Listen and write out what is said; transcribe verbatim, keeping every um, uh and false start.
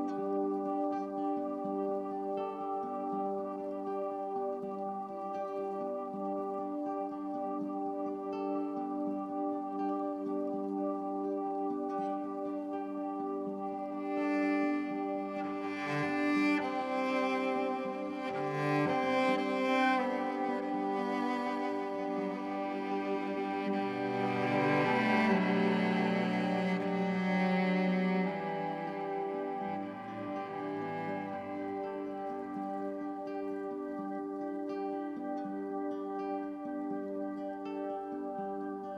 (no speech)